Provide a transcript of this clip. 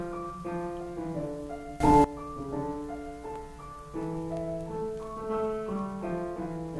(no speech)